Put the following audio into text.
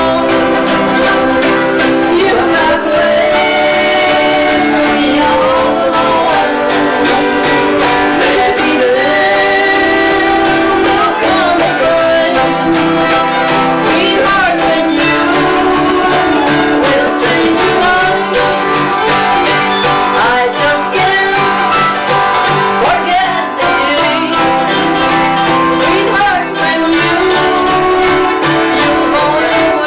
(no speech)